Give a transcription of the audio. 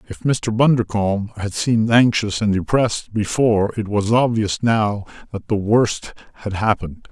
If Mr. Bundercombe had seemed anxious and depressed before, it was obvious now that the worst had happened.